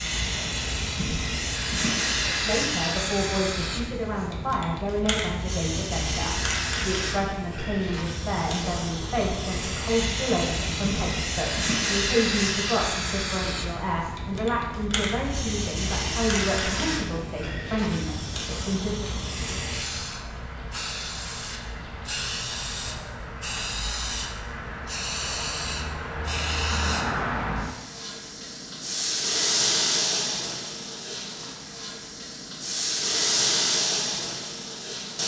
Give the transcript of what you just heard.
Later, the four boys were seated around the fire going over the day's adventure. The expression of pain and despair in Beverly's face sent a cold chill over him from head to toe. He occasionally forgot his deferential air and relaxed into a very pleasing but highly reprehensible state of friendliness or simplicity.